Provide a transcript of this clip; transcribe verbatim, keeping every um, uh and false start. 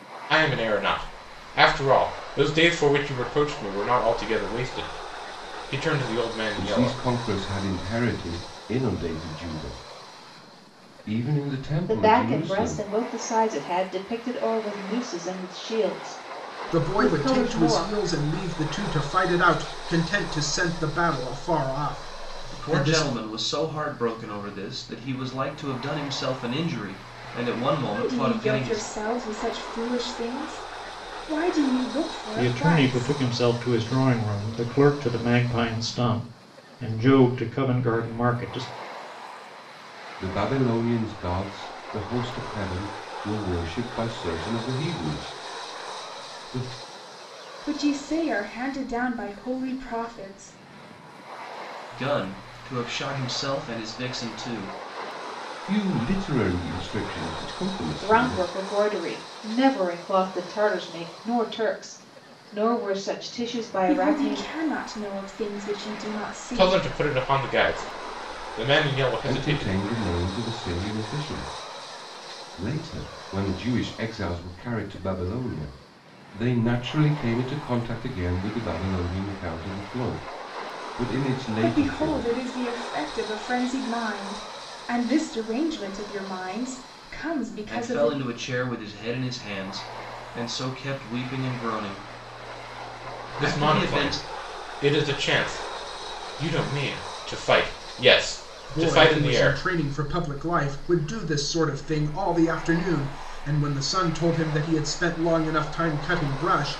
I am an aeronaut. After all, those days for which you reproached me were not altogether wasted. He turned to the old man in yellow. These conquerors had inherited, inundated Judah. Even in the temple The back and breast and both the sides it had depicted or with nooses and with shields. The boy would take to his heels and leave the two to fight it out, content to scent the battle afar off. The poor gentleman was so heartbroken over this that he was like to have done himself an injury, and at one moment thought of getting yourselves with such foolish things? Why do you look for The attorney betook himself to his drawing room, the clerk to the Magpie and Stump, and Job to Covent Garden Market. Just the Babylonians' gods, the host of heaven, were worshipped by certain of the heathens. But, but ye say are handed down by holy prophets. Gun, to have shot himself and his vixen too. Few literary inscriptions which come from this. Groundwork or broidery, never in cloth the Tartars make, nor Turks. Nor were such tissues by Iraqis. You cannot know of things which you do not see. Tell them to put it upon the guides. The man in yellow hesitated. Contained the names of the Syrian officials. Later, when the Jewish exiles were carried to Babylonia, they naturally came into contact again with the Babylonian account of the flood. But in its later But behold, form, it is the effect of a frenzied mind, and this derangement of your minds comes because and of fell into a chair with his head in his hands, and so kept weeping and groaning. This monoplane, it is a chance. You don't mean to fight. Yes. Boy, to fight in the air. Training for public life, would do this sort of thing all the afternoon, and when the son told him that he had spent long enough time cutting brush,